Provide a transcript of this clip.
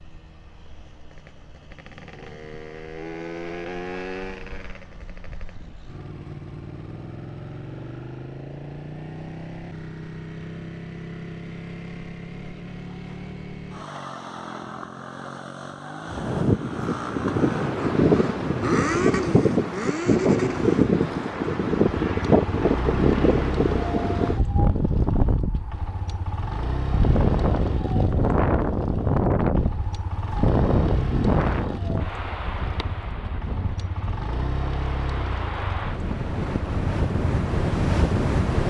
(no speech)